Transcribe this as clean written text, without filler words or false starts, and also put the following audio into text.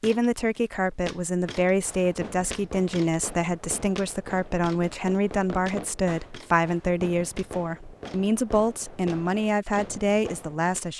Even the turkey carpet was in the very stage of dusky dinginess that had distinguished the carpet on which Henry Dunbar had stood 35 years before. The means of bolts, and the money I've had today is the last I shall